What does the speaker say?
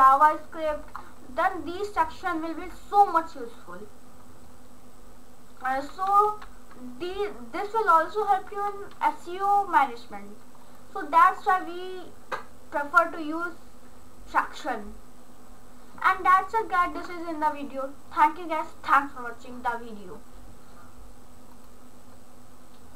JavaScript, then these sections will be so much useful. So this will also help you in SEO management. So that's why we prefer to use Traction. And that's it guys, this is in the video. Thank you guys, thanks for watching the video.